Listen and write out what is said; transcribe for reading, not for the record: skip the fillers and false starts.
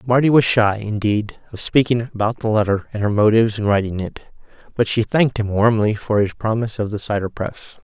Marty was shy, indeed, of speaking about the letter and her motives in writing it, but she thanked him warmly for his promise of the cider press.